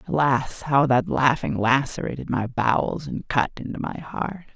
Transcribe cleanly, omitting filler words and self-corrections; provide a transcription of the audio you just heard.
Alas, how that laughing lacerated my bowels and cut into my heart.